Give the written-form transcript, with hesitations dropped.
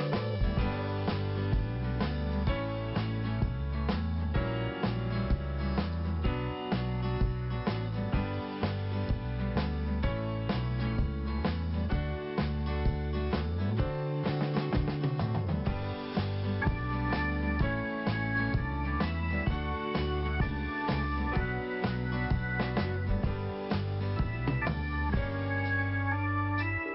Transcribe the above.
(no speech)